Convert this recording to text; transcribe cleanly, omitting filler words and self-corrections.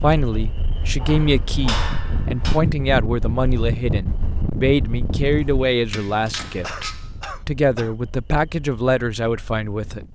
Finally, she gave me a key, and pointing out where the money lay hidden, bade me carry it away as her last gift, together with the package of letters I would find with it.